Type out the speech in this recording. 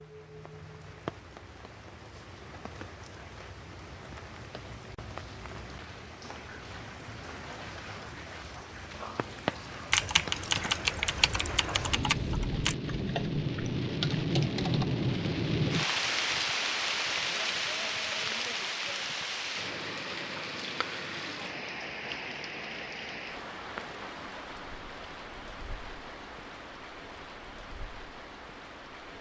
(no speech)